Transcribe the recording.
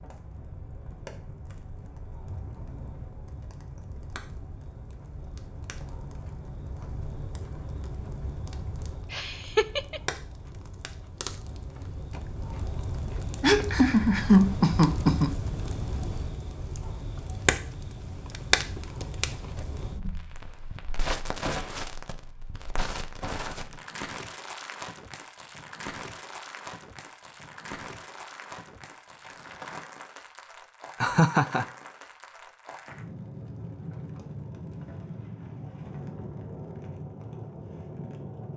(no speech)